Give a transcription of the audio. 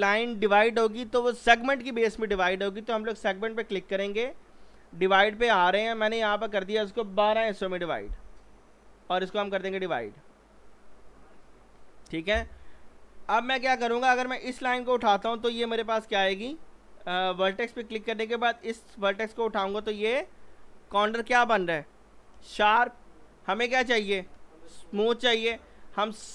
Line divide होगी तो वो सेगमेंट की बेस में डिवाइड होगी, तो हम लोग सेगमेंट पे क्लिक करेंगे, डिवाइड पे आ रहे हैं, मैंने यहाँ पर कर दिया इसको 12 हिस्सों में डिवाइड, और इसको हम कर देंगे डिवाइड, ठीक है। अब मैं क्या करूँगा, अगर मैं इस लाइन को उठाता हूँ तो ये मेरे पास क्या आएगी, वर्टेक्स पे क्लिक करने के बाद इस वर्टेक्स को उठाऊँगा तो ये कॉर्नर क्या बन रहा है, शार्प। हमें क्या चाहिए, स्मूथ चाहिए। हम